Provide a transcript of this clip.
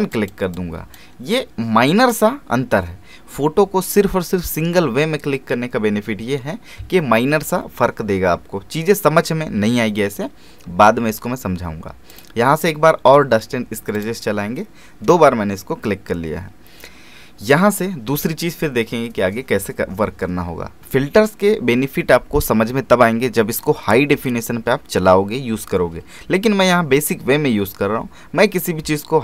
Click कर दूंगा। ये माइनर सा अंतर है। फ़ोटो को सिर्फ और सिर्फ सिंगल वे में क्लिक करने का बेनिफिट ये है कि माइनर सा फ़र्क देगा आपको, चीज़ें समझ में नहीं आएगी ऐसे, बाद में इसको मैं समझाऊंगा। यहाँ से एक बार और डस्ट एंड स्क्रैचेस चलाएंगे, 2 बार मैंने इसको क्लिक कर लिया है। यहाँ से दूसरी चीज़ फिर देखेंगे कि आगे कैसे वर्क करना होगा। फ़िल्टर्स के बेनिफिट आपको समझ में तब आएंगे जब इसको हाई डेफिनेशन पे आप चलाओगे, यूज़ करोगे, लेकिन मैं यहाँ बेसिक वे में यूज़ कर रहा हूँ। मैं किसी भी चीज़ को